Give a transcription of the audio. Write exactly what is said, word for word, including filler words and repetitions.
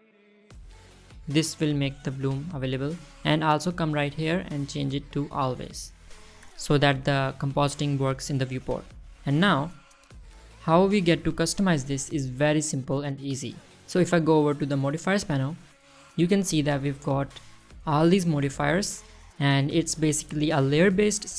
This will make the bloom available, and also come right here and change it to always so that the compositing works in the viewport. And now how we get to customize this is very simple and easy. So if I go over to the modifiers panel, you can see that we've got all these modifiers, and it's basically a layer based